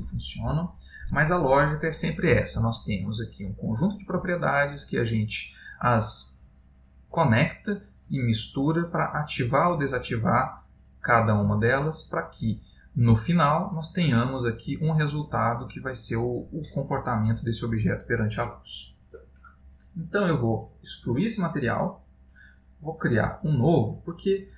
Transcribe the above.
funcionam, mas a lógica é sempre essa. Nós temos aqui um conjunto de propriedades que a gente as conecta e mistura para ativar ou desativar cada uma delas, para que no final nós tenhamos aqui um resultado que vai ser o comportamento desse objeto perante a luz. Então eu vou excluir esse material, vou criar um novo, porque